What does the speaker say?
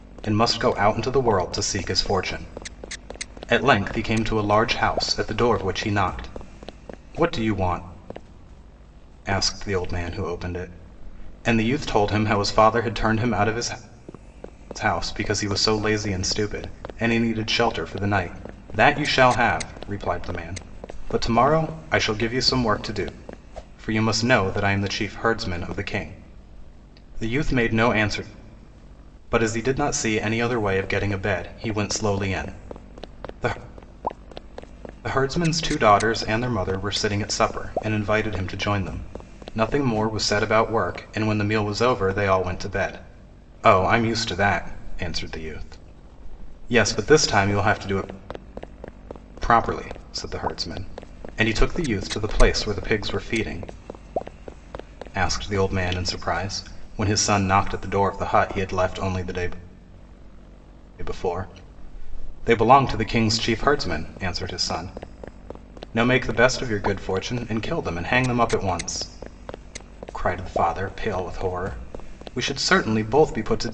and must go out into the world to seek his fortune. At length he came to a large house, at the door of which he knocked. "What do you want?" asked the old man who opened it. And the youth told him how his father had turned him out of his house because he was so lazy and stupid, and he needed shelter for the night. "That you shall have," replied the man, "but tomorrow I shall give you some work to do, for you must know that I am the chief herdsman of the king." The youth made no answer, but as he did not see any other way of getting a bed, he went slowly in. The herdsman's 2 daughters and their mother were sitting at supper, and invited him to join them. Nothing more was said about work, and when the meal was over they all went to bed. "Oh, I'm used to that," answered the youth. "Yes, but this time you will have to do it properly," said the herdsman, and he took the youth to the place where the pigs were feeding. Asked the old man in surprise, when his son knocked at the door of the hut he had left only the day before. "They belong to the king's chief herdsman," answered his son. "Now make the best of your good fortune, and kill them and hang them up at once," cried the father, pale with horror. "We should certainly both be put to